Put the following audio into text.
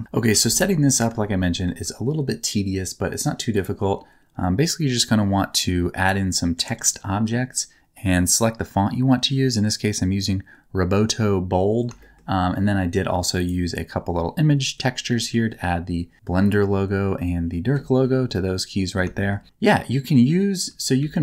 Okay, so setting this up, like I mentioned, is a little bit tedious, but it's not too difficult. Basically, you're just going to want to add in some text objects and select the font you want to use. In this case, I'm using Roboto Bold. And then I did also use a couple little image textures here to add the Blender logo and the Dirk logo to those keys right there. Yeah, you can use, so you can